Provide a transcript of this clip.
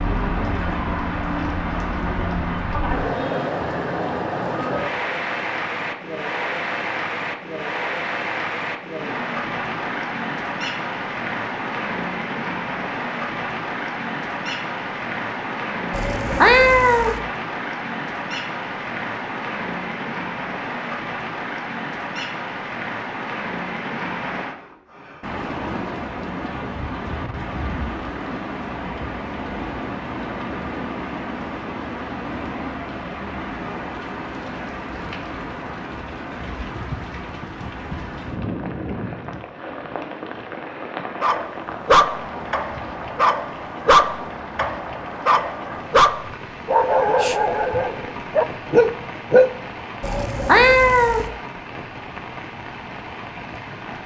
(no speech)